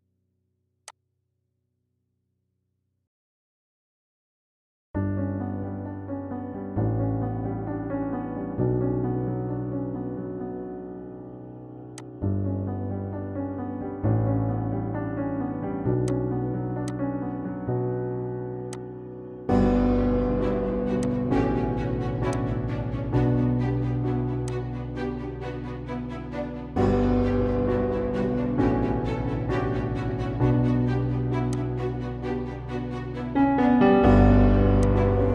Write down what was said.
(no speech)